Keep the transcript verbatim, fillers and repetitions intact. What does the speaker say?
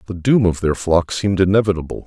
The doom of their flock seemed inevitable.